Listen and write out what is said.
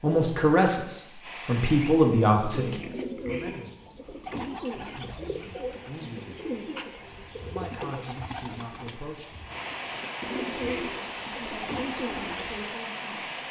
almost caresses, from people of the opposite age. My conscience does not reproach me.